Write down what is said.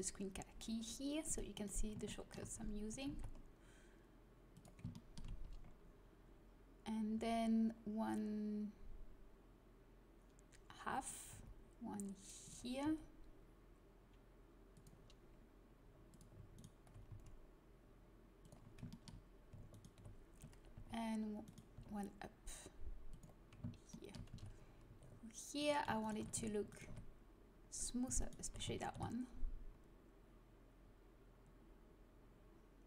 the screen key here so you can see the shortcuts I'm using. And then one here. And one up here. Here I want it to look smoother, especially that one.